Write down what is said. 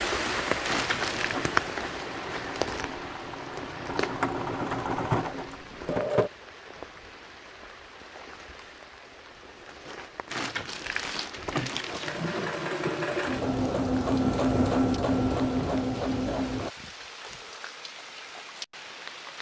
(no speech)